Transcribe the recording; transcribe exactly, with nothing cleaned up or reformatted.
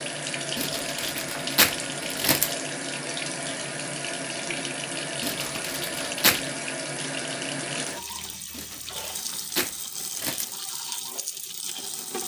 (no speech)